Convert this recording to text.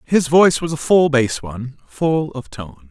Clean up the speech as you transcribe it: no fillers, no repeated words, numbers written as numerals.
His voice was a full bass one, full of tone.